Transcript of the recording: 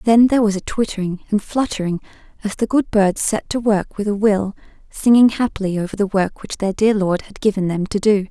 Then there was a twittering and fluttering as the good birds set to work with a will, singing happily over the work which their dear Lord had given them to do.